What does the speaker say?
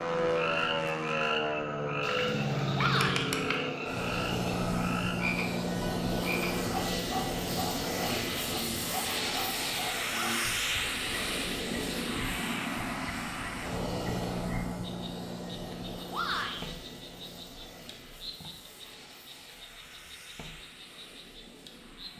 (no speech)